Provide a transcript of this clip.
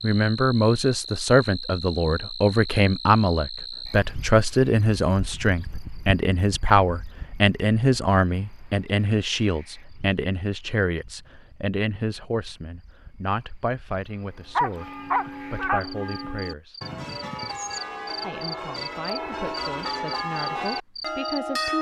Remember Moses, the servant of the Lord, overcame Amalek, but trusted in his own strength, and in his power, and in his army, and in his shields, and in his chariots, and in his horsemen, not by fighting with the sword, but by holy prayers. I am qualified to put forth such an article because of two